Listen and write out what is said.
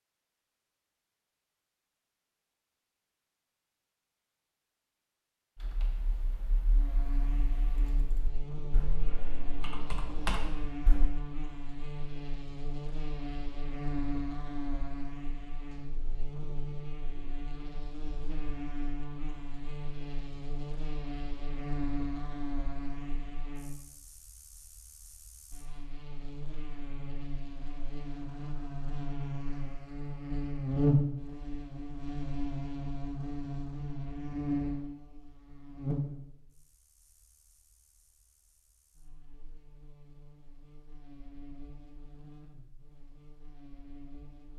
(no speech)